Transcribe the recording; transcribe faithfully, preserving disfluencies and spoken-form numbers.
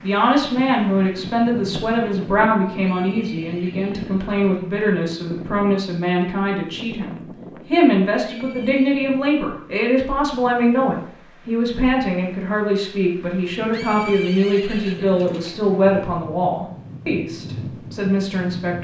The honest man who had expended the sweat of his brow became uneasy, and began to complain with bitterness of the proneness of mankind to cheat him. Him invested with the dignity of labour! It is possible I may know it. He was panting, and could hardly speak, but he showed a copy of the newly printed bill that was still wet upon the wall. "Beast," said Mister Inspector.